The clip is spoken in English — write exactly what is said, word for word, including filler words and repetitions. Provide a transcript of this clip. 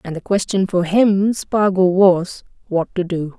and the question for him, Spargo, was what to do.